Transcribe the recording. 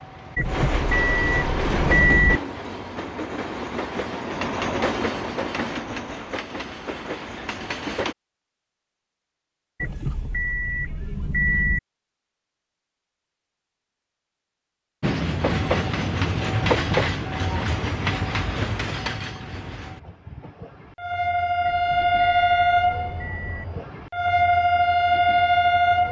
(no speech)